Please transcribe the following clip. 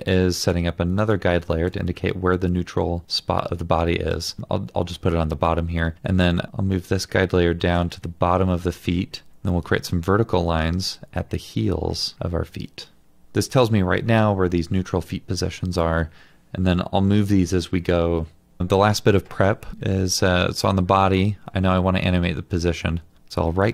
is setting up another guide layer to indicate where the neutral spot of the body is. I'll just put it on the bottom here, and then I'll move this guide layer down to the bottom of the feet. Then we'll create some vertical lines at the heels of our feet. This tells me right now where these neutral feet positions are, and then I'll move these as we go. The last bit of prep is, so on the body, I know I want to animate the position. So I'll right